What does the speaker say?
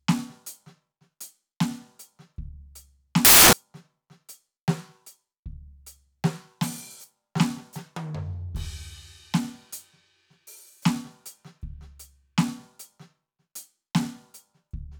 (no speech)